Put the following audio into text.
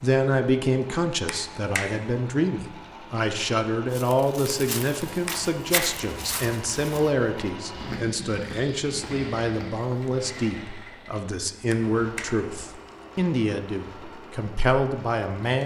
Then I became conscious that I had been dreaming. I shuddered at all the significant suggestions and similarities and stood anxiously by the boundless deep of this inward truth. India compelled by a man